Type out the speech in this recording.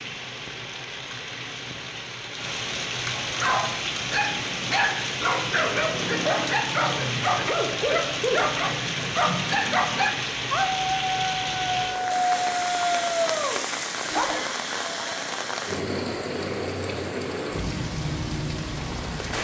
(no speech)